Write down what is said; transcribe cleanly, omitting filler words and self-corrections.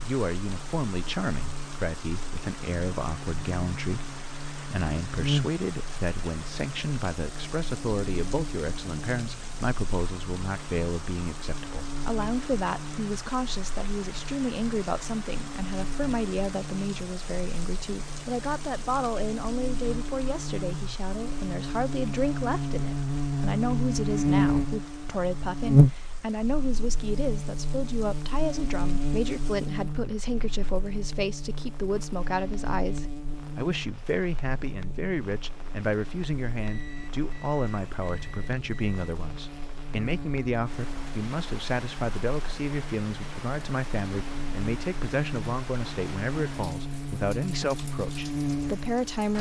"You are uniformly charming," cried he, with an air of awkward gallantry, "and I am persuaded that when sanctioned by the express authority of both your excellent parents, my proposals will not fail of being acceptable." Allowing for that, he was conscious that he was extremely angry about something, and had a firm idea that the Major was very angry too. "But I got that bottle in only the day before yesterday," he shouted, "and there's hardly a drink left in it." "And I know whose it is now," retorted Puffin. "And I know whose whiskey it is that's filled you up tight as a drum." Major Flint had put his handkerchief over his face to keep the wood smoke out of his eyes. "I wish you very happy and very rich, and by refusing your hand, do all in my power to prevent your being otherwise. In making me the offer, you must have satisfied the delicacy of your feelings with regard to my family, and may take possession of Longbourn Estate whenever it falls, without any self-reproach." The paratimer